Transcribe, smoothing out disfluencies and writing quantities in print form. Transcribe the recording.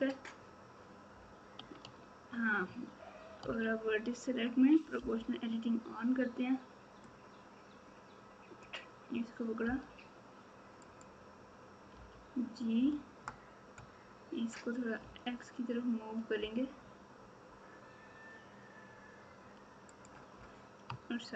और vertices select में proportional editing on करते हैं, इसको पकड़ा जी, इसको थोड़ा एक्स की तरफ मूव करेंगे और